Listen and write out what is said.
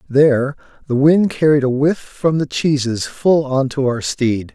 There, the wind carried a whiff from the cheeses full onto our steed.